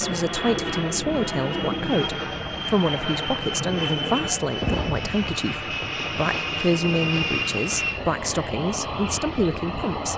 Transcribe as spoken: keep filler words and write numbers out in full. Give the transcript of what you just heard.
was a tight-fitting swallowtail's black coat, from one of whose pockets dangled a vast length of white handkerchief, black kersey mere knee breeches, black stockings, and stumpy-looking pumps.